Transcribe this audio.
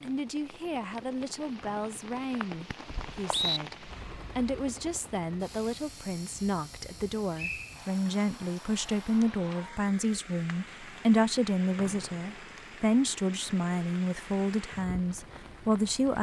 "And did you hear how the little bells rang?" he said. And it was just then that the little prince knocked at the door. Wren gently pushed open the door of Pansy's room and ushered in the visitor, then stood smiling with folded hands, while the two